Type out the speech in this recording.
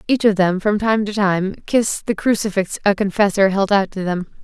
Each of them, from time to time, kissed the crucifix a confessor held out to them.